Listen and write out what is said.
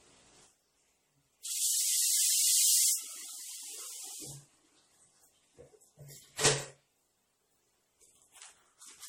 (no speech)